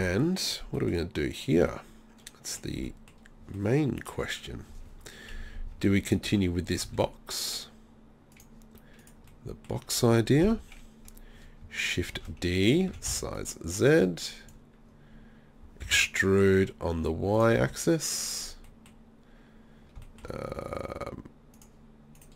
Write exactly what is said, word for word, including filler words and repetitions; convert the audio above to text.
And what are we going to do here? That's the main question. Do we continue with this box? The box idea. Shift D, size Z. Extrude on the Y axis. Um,